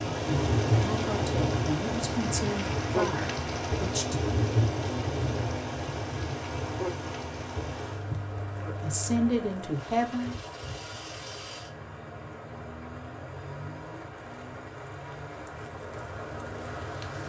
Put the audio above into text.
Now go to the Use Consume bar, ascended into heaven,